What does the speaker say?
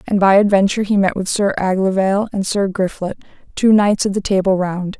and by adventure he met with Sir Aglovale and Sir Griflet, 2 knights of the Table Round,